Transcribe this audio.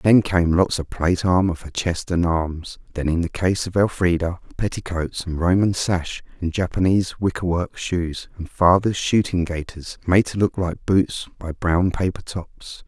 Then came lots of plate armour for chest and arms. Then in the case of Elfrida, petticoats and Roman sash and Japanese wickerwork shoes and father's shooting gaiters made to look like boots by brown paper tops.